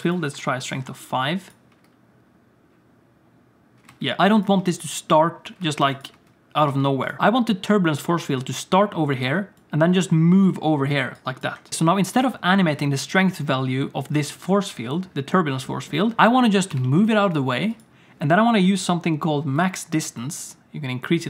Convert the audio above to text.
field. Let's try a strength of 5. Yeah, I don't want this to start just like out of nowhere. I want the turbulence force field to start over here and then just move over here like that. So now instead of animating the strength value of this force field, the turbulence force field, I want to just move it out of the way. And then I want to use something called max distance. You can increase it